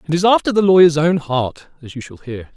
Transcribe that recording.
It is after the lawyer's own heart, as you shall hear.